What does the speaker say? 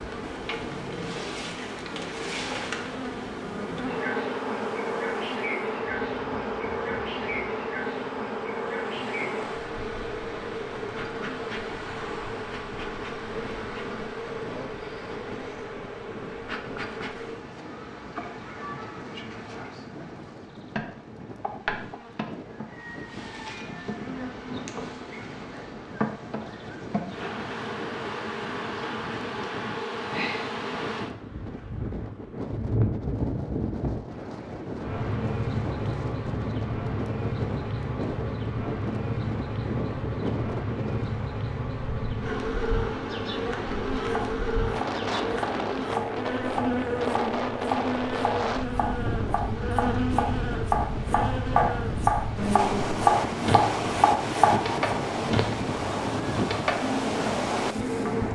(no speech)